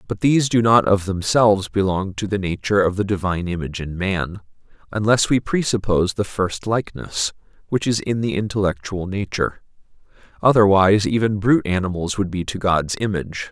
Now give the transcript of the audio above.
But these do not of themselves belong to the nature of the divine image in man, unless we presuppose the first likeness, which is in the intellectual nature. Otherwise, even brute animals would be to God's image,